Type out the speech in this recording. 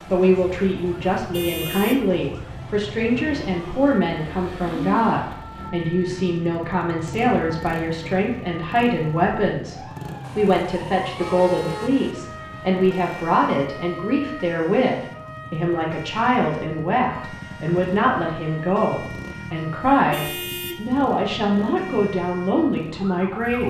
But we will treat you justly and kindly, for strangers and poor men come from God, and you seem no common sailors by your strength and height and weapons. We went to fetch the golden fleece, and we have brought it, and grief therewith, him like a child, and wept, and would not let him go, and cried, Now I shall not go down lonely to my grave.